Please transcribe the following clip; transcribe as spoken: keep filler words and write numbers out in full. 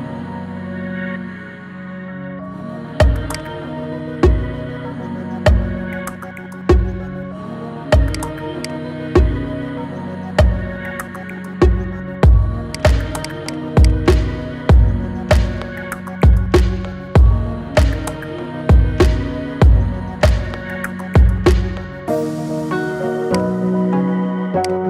(no speech)